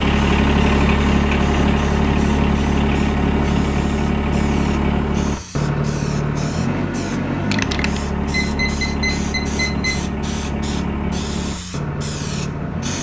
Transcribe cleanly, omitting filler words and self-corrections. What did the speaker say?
(no speech)